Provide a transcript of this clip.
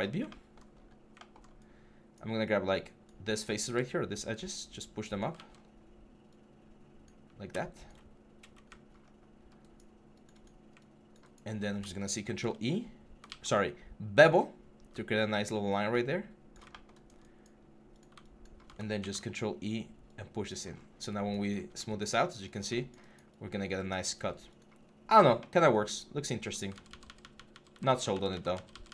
right view. I'm going to grab like this faces right here, or this edges, just push them up like that. And then I'm just going to see Control E, sorry, bevel to create a nice little line right there. And then just Control E and push this in. So now when we smooth this out, as you can see, we're going to get a nice cut. I don't know, kind of works. Looks interesting. Not sold on it though.